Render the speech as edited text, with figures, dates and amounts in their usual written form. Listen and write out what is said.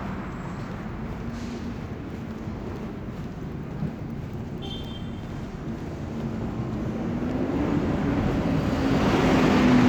(no speech)